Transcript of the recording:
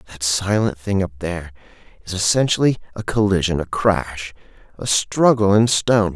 That silent thing up there is essentially a collision, a crash, a struggle in stone.